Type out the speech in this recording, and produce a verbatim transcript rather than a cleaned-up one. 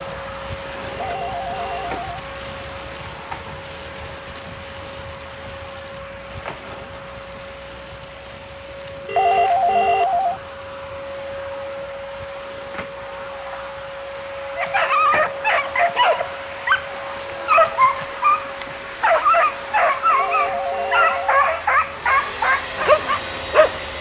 (no speech)